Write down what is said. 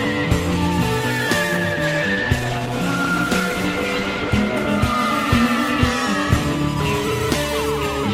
(no speech)